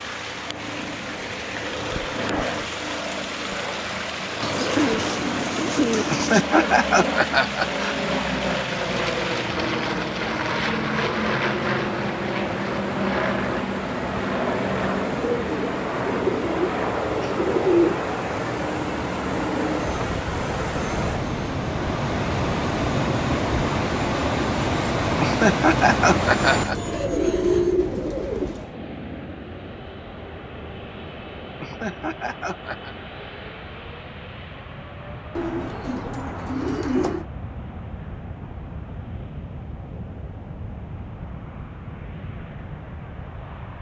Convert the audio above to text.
(no speech)